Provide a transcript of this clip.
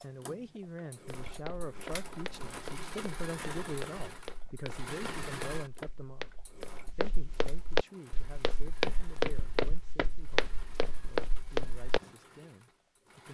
And away he ran from the shower of sharp beech nuts, which didn't hurt Uncle Wiggily at all, because he raised his umbrella and kept them off. Then he thanked the tree for having saved him from the bear and went safely home. Being right as his game.